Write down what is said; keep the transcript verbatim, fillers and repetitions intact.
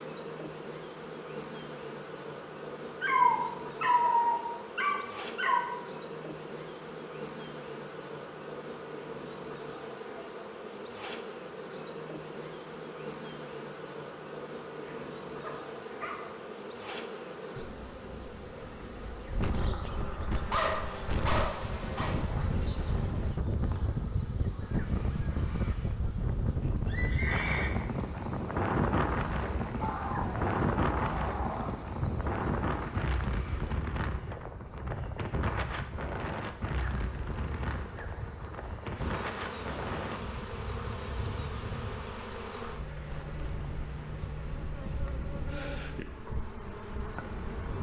(no speech)